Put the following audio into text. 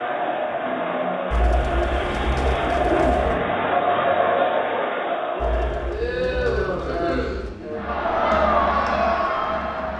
(no speech)